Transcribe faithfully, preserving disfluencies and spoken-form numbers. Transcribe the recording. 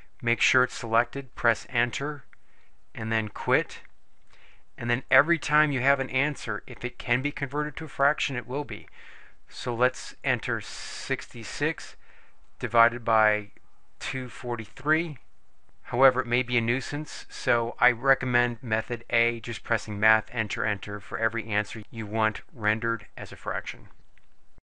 Make sure it's selected, press enter, and then quit. And then every time you have an answer, if it can be converted to a fraction, it will be. So let's enter sixty-six divided by two hundred forty-three. However, it may be a nuisance, so I recommend method A, just pressing math, enter, enter for every answer you want rendered as a fraction.